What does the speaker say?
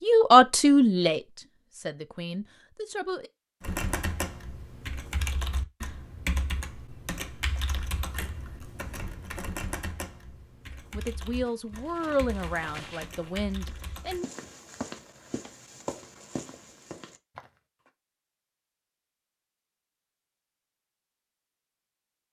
"You are too late," said the Queen. "The trouble..." with its wheels whirling around like the wind, and